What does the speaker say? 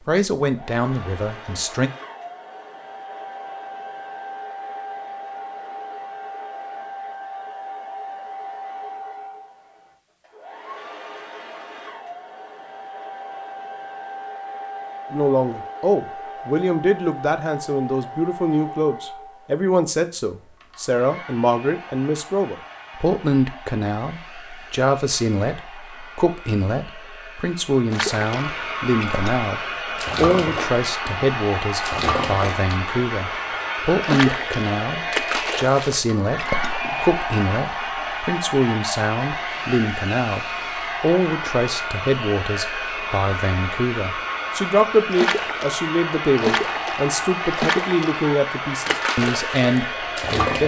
Fraser went down the river and strengthened no longer. Oh, William did look that handsome in those beautiful new clothes. Everyone said so. Sarah and Margaret and Miss Grover. Portland Canal, Jarvis Inlet, Cook Inlet, Prince William Sound, Lynn Canal, all were traced to headwaters by Vancouver. Portland Canal, Jarvis Inlet, Cook Inlet, Prince William Sound, Lynn Canal, all were traced to headwaters by Vancouver. She dropped the plate as she laid the table and stood pathetically looking at the pieces. And